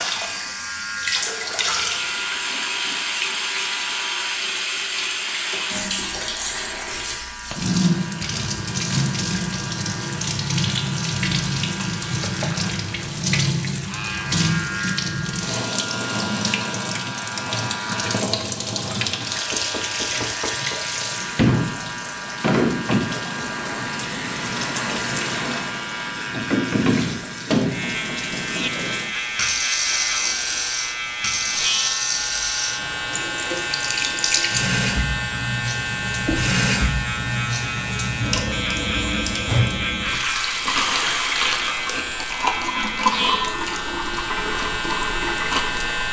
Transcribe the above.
(no speech)